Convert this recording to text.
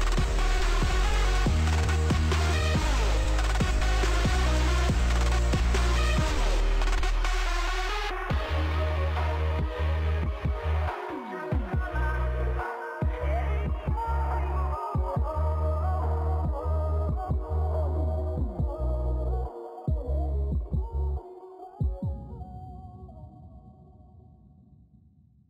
(no speech)